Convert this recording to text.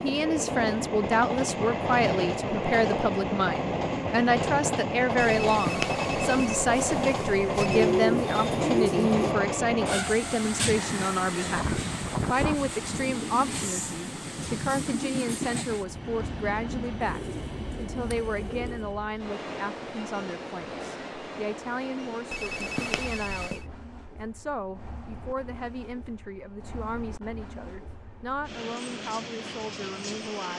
He and his friends will doubtless work quietly to prepare the public mind, and I trust that ere very long, some decisive victory will give them the opportunity for exciting a great demonstration on our behalf. Fighting with extreme obstinacy, the Carthaginian center was forced gradually back until they were again in a line with the Africans on their flanks. The Italian horse were completely annihilated, and so, before the heavy infantry of the two armies met each other, not a Roman cavalry soldier remained alive